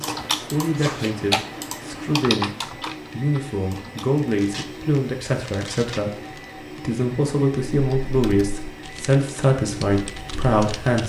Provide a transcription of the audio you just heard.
fully decorated, screwed in, uniform, gold lace, plumed, etc., etc. It is impossible to see among Louis self-satisfied, proud, handsome.